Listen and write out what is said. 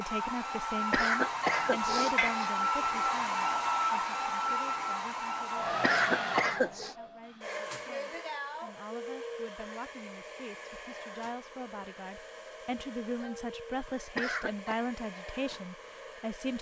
taken up the same pen and laid it on them 50 times, as he considered and reconsidered the possibility without writing it with pen, when Oliver, who had been walking in the streets with Mr. Giles for a bodyguard, entered the room in such breathless haste and violent agitation as seemed